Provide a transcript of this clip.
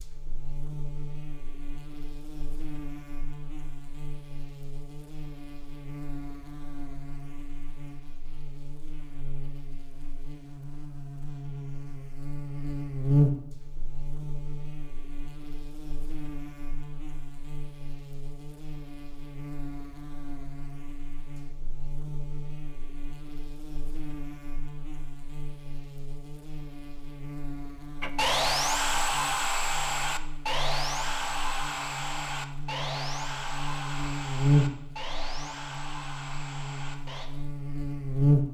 (no speech)